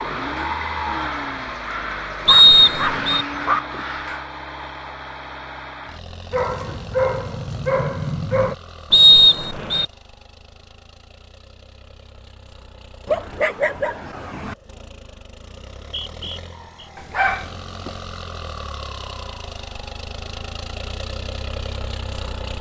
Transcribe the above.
(no speech)